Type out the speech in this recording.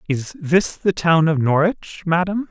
Is this the town of Norwich, madam?